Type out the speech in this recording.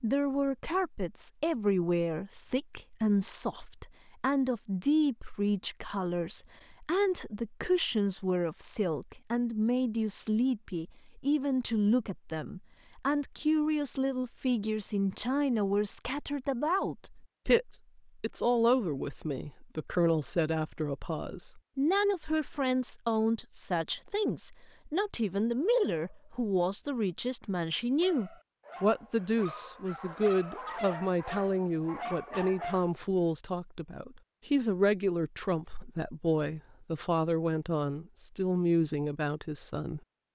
There were carpets everywhere, thick and soft, and of deep, rich colors, and the cushions were of silk and made you sleepy even to look at them, and curious little figures in china were scattered about. "Pitt, it's all over with me," the colonel said after a pause. None of her friends owned such things, not even the miller, who was the richest man she knew. "What the deuce was the good of my telling you what any tomfools talked about? He's a regular trump, that boy," the father went on, still musing about his son.